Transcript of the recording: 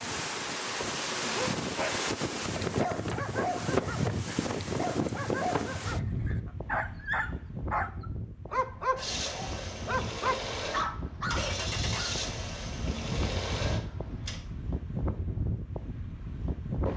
(no speech)